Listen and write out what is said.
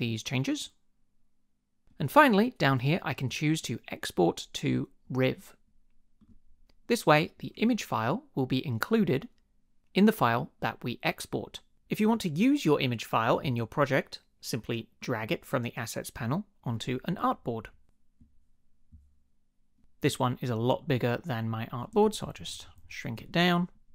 these changes. And finally, down here, I can choose to export to RIV. This way, the image file will be included in the file that we export. If you want to use your image file in your project, simply drag it from the Assets panel onto an artboard. This one is a lot bigger than my artboard, so I'll just shrink it down.